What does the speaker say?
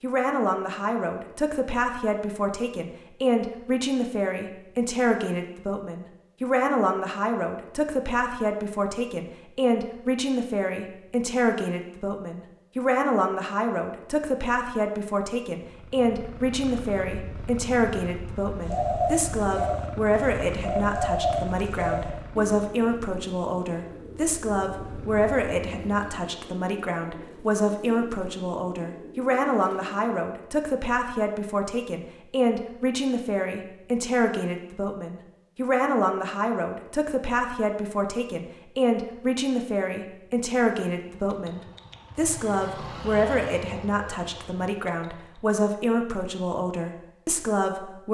He ran along the high road, took the path he had before taken, and, reaching the ferry, interrogated the boatman. He ran along the high road, took the path he had before taken, and, reaching the ferry, interrogated the boatman. He ran along the high road, took the path he had before taken, and, reaching the ferry, interrogated the boatman. This glove, wherever it had not touched the muddy ground, was of irreproachable odor. This glove, wherever it had not touched the muddy ground, was of irreproachable odor. He ran along the high road, took the path he had before taken, and, reaching the ferry, interrogated the boatman. He ran along the high road, took the path he had before taken, and, reaching the ferry, interrogated the boatman. This glove, wherever it had not touched the muddy ground, was of irreproachable odor. This glove,